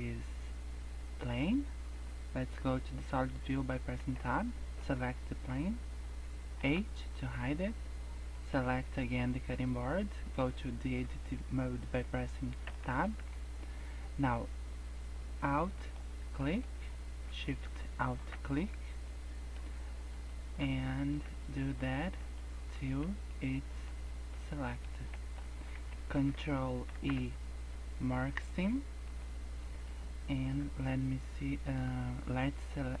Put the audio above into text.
is plane. Let's go to the solid view by pressing tab. Select the plane. H to hide it. Select again the cutting board. Go to the edit mode by pressing tab. Now Alt click, Shift Alt click, and do that till it's selected. Control E, mark seam, and let me see. Let's